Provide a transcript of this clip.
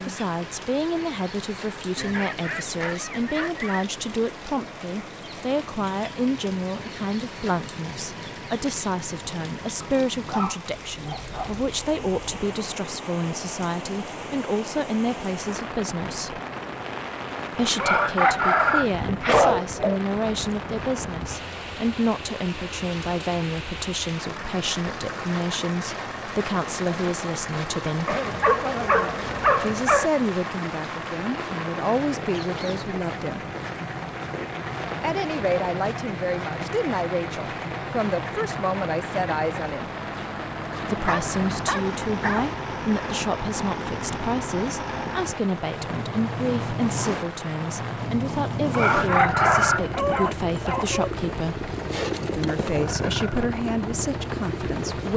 Besides, being in the habit of refuting their adversaries, and being obliged to do it promptly, they acquire in general a kind of bluntness, a decisive tone, a spirit of contradiction, of which they ought to be distrustful in society, and also in their places of business. They should take care to be clear and precise in the narration of their business, and not to importune by vain repetitions or passionate declamations the counsellor who is listening to them. Jesus said he would come back again, and would always be with those who loved him. At any rate, I liked him very much, didn't I, Rachel? From the first moment I set eyes on him. If the price seems to you too high, and that the shop has not fixed prices, ask an abatement in brief and civil terms, and without ever appearing to suspect the good faith of the shopkeeper. In her face, as she put her hand with such confidence